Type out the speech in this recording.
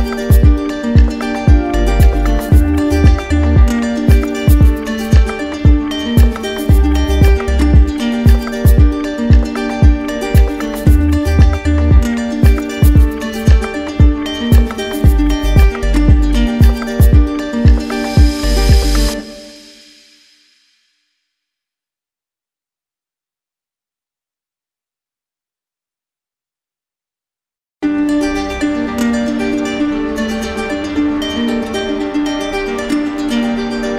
(no speech)